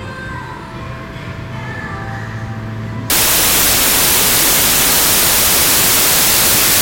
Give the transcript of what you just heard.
(no speech)